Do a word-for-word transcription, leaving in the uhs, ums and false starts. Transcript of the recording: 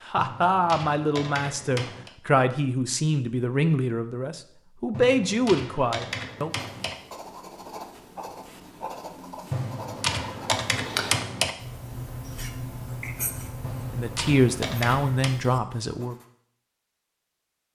"Ha ha, my little master," cried he who seemed to be the ringleader of the rest. "Who bade you inquire?" Nope. And the tears that now and then dropped, as it were,